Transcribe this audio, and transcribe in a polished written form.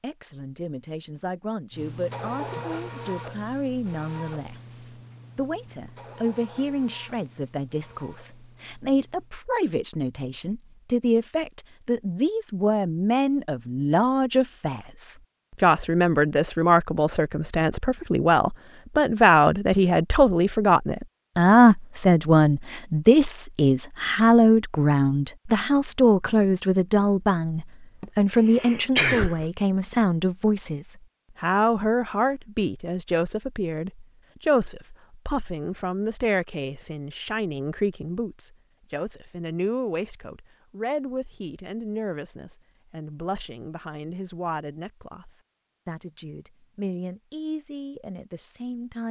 Excellent imitations, I grant you, but articles de Paris nonetheless. The waiter, overhearing shreds of their discourse, made a private notation to the effect that these were men of large affairs. Joss remembered this remarkable circumstance perfectly well, but vowed that he had totally forgotten it. "Ah," said one, "this is hallowed ground." The house door closed with a dull bang, and from the entrance doorway came a sound of voices. How her heart beat as Joseph appeared. Joseph, puffing from the staircase in shining, creaking boots. Joseph in a new waistcoat, red with heat and nervousness, and blushing behind his wadded neckcloth. That attitude, merely an easy and at the same time